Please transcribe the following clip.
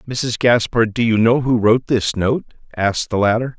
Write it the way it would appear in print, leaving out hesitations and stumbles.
"Mrs. Gaspard, do you know who wrote this note?" asked the latter.